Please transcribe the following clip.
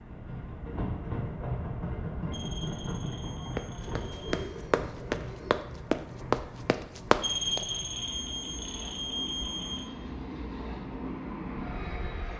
(no speech)